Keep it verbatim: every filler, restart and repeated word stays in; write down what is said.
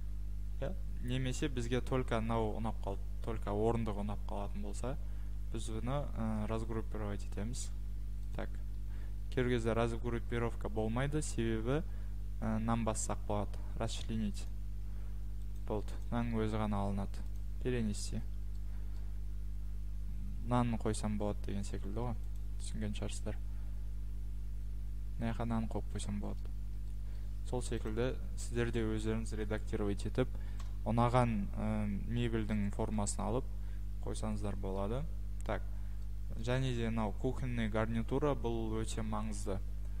Немесе бізге только мынау ұнап қалды, только орындық ұнап қалатын болса, біз оны разгруппировать етеміз. Так, кейбір кезде разгруппировка болмайды, себебі нан бассақ болады. Расчленить. Болды. Нан өзі ғана алынады. Перенести. Нанын қойсам болады деген секілді ғой. Түсінген шығарсыздар. Наяқа нан қойып қойсам болады. Сол секілді сіздерде өздеріңіз редактировать етіп, ұнаған мебельдің формасын алып қойсаңыздар болады. Так, және де мынау кухонный гарнитура бұл өте маңызды.